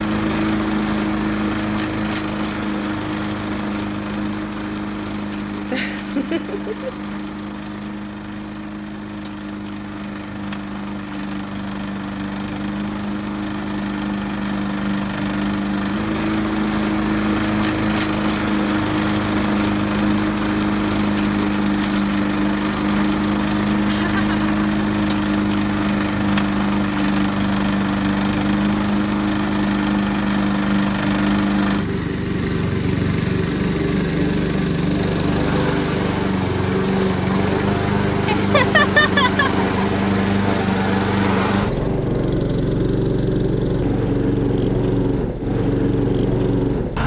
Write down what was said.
(no speech)